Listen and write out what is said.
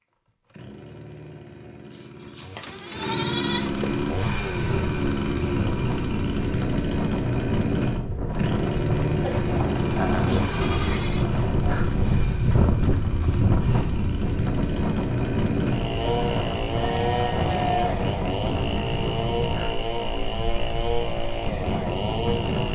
(no speech)